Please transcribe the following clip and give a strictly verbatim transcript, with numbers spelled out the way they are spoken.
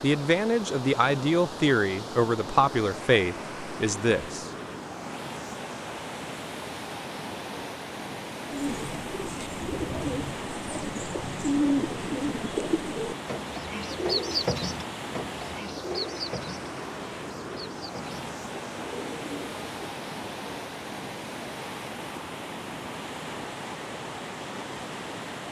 The advantage of the ideal theory over the popular faith is this.